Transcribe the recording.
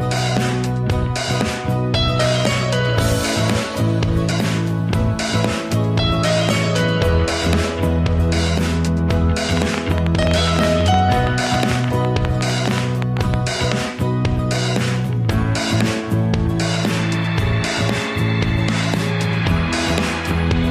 (no speech)